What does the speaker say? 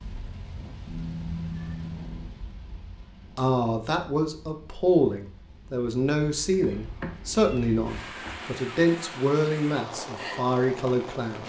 Ah, that was appalling. There was no ceiling, certainly not, but a dense whirling mass of fiery coloured cloud.